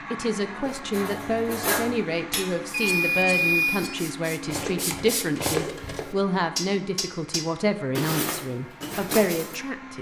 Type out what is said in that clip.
It is a question that those, at any rate, who have seen the bird in countries where it is treated differently will have no difficulty whatever in answering. A very attractive